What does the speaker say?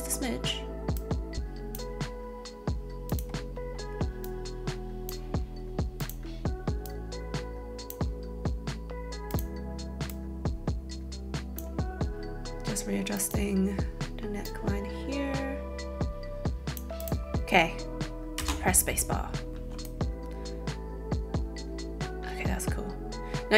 Just a smidge. Just readjusting the neckline here. Okay, press spacebar. Okay, that's cool. Now